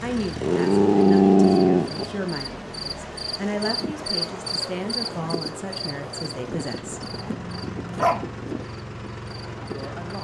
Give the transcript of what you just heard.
I knew that absolutely nothing to fear from pure mindedness, and I left these pages to stand or fall on such merits as they possess.